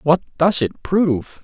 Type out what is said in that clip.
What does it prove?